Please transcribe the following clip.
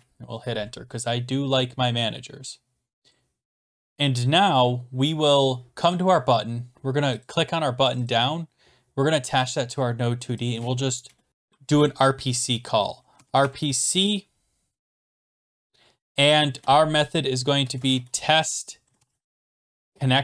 And we'll hit enter because I do like my managers. And now we will come to our button. We're going to click on our button down. We're going to attach that to our Node 2D and we'll just do an RPC call. RPC. And our method is going to be test connect.